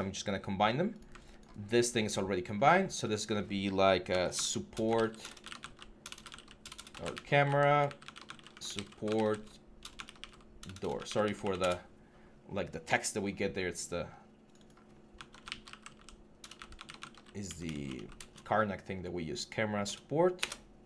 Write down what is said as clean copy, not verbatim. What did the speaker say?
I'm just going to combine them. This thing is already combined, so this is going to be like a support or camera, support door. Sorry for the text that we get there. It's the Karnak thing that we use. Camera support